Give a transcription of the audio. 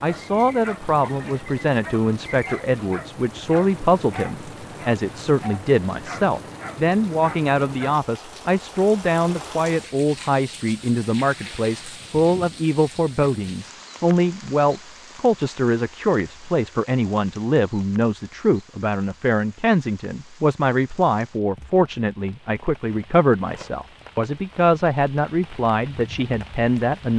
I saw that a problem was presented to Inspector Edwards which sorely puzzled him, as it certainly did myself. Then, walking out of the office, I strolled down the quiet old high street into the marketplace full of evil forebodings. Only, well, Colchester is a curious place for anyone to live who knows the truth about an affair in Kensington, was my reply, for fortunately I quickly recovered myself. Was it because I had not replied that she had penned that